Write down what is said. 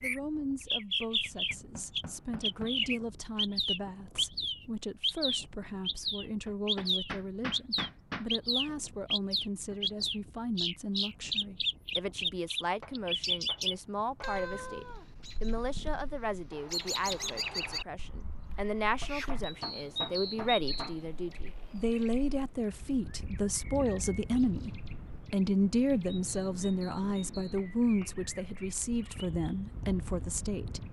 The Romans of both sexes spent a great deal of time at the baths, which at first perhaps were interwoven with their religion, but at last were only considered as refinements and luxury. If it should be a slight commotion in a small part of a state, the militia of the residue would be adequate to its suppression, and the national presumption is that they would be ready to do their duty. They laid at their feet the spoils of the enemy, and endeared themselves in their eyes by the wounds which they had received for them and for the state.